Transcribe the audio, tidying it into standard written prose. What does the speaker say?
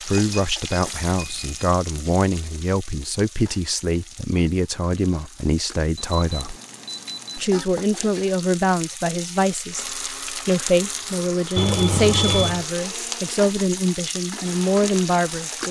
Prue rushed about the house and garden, whining and yelping so piteously that Amelia tied him up, and he stayed tied up. Jews were infinitely overbalanced by his vices. No faith, no religion, insatiable avarice, exorbitant ambition, and a more than barbarous